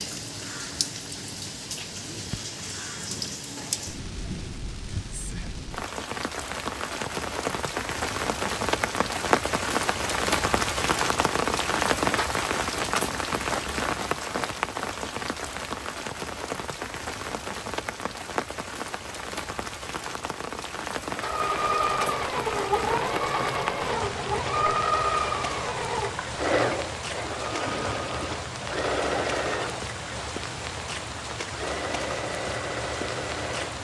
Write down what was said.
(no speech)